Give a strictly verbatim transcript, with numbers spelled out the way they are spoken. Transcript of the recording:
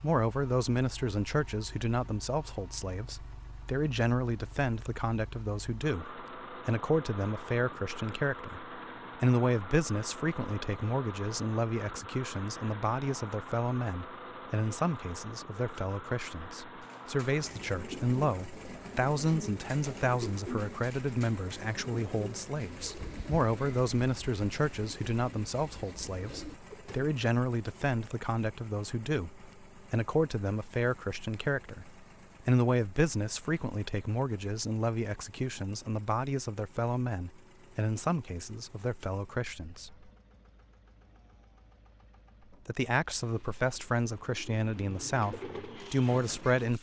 Moreover, those ministers and churches who do not themselves hold slaves very generally defend the conduct of those who do, and accord to them a fair Christian character, and in the way of business frequently take mortgages and levy executions on the bodies of their fellow men, and in some cases of their fellow Christians. Surveys the church, and lo, thousands and tens of thousands of her accredited members actually hold slaves. Moreover, those ministers and churches who do not themselves hold slaves very generally defend the conduct of those who do, and accord to them a fair Christian character, and in the way of business frequently take mortgages and levy executions on the bodies of their fellow men, and in some cases of their fellow Christians. That the acts of the professed friends of Christianity in the South do more to spread